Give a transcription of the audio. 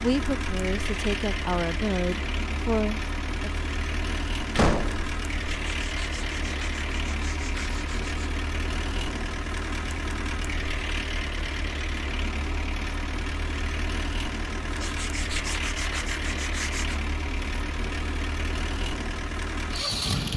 We propose to take up our abode for...